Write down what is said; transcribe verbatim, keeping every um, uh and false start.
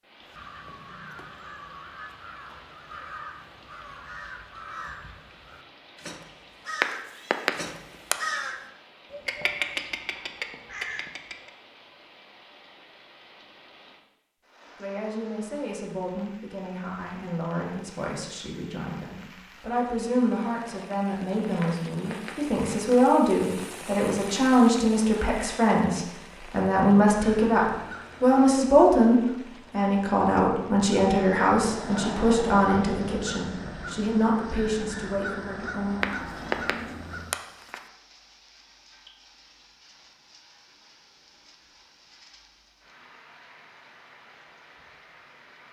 As you may say, said Bolton, beginning high and lowering his voice as she rejoined them. But I presume the hearts of them that made them was moved. He thinks, as we all do, that it was a challenge to Mister Peck's friends, and that we must take it up. Well, Missus Bolton, Annie called out when she entered her house, and she pushed on into the kitchen. She had not the patience to wait for her to come in.